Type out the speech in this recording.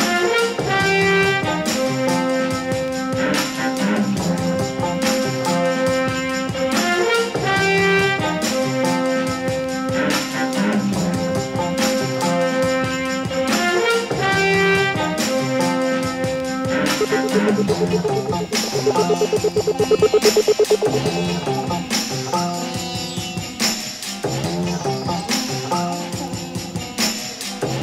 (no speech)